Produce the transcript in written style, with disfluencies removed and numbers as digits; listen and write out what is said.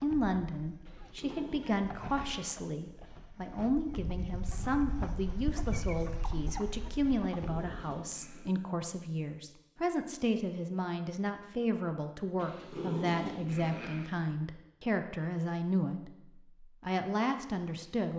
In London, she had begun cautiously by only giving him some of the useless old keys which accumulate about a house in course of years. The present state of his mind is not favorable to work of that exacting kind. Character as I knew it, I at last understood